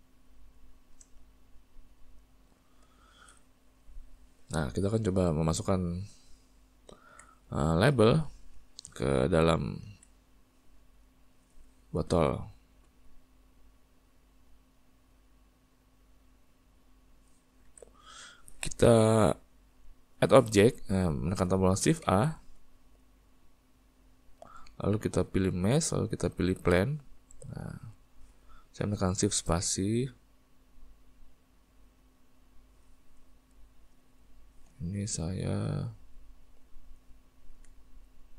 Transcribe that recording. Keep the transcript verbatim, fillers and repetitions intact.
Nah, kita akan coba memasukkan uh, label ke dalam botol. Kita add object, nah, menekan tombol shift A, lalu kita pilih mesh, lalu kita pilih plane. Nah, saya menekan shift spasi. Ini saya